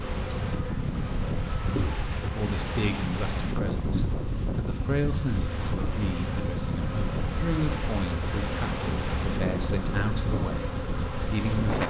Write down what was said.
before this big and rustic presence, and the frail slenderness of a reed with its only point through the trapdoor of the fair slipped out of the way, leaving him effectively